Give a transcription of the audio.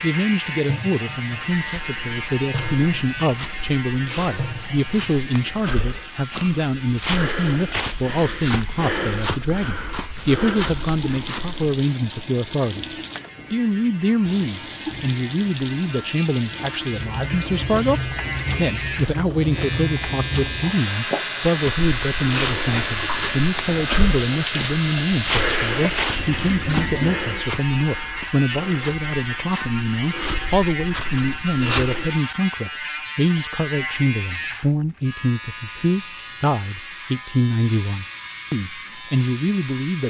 He had managed to get an order from the Home Secretary for the exhumation of Chamberlain's body. The officials in charge of it have come down in the same train with us, for all staying across there at the Dragon. The officials have gone to make the proper arrangements with your authorities. Dear me, dear me. And you really believe that Chamberlain is actually alive, Mr. Spargo? Then, without waiting for further talk with anyone, Spargo hurried Bertram out of the cemetery. "Then this fellow Chamberlain must have been the man," said Spargo, "who came to market Milcaster from the north. When a body's laid out in a coffin, you know, all the weight's in the end where the head and trunk rests. James Cartwright Chamberlain, born 1852, died 1891. And you really believe that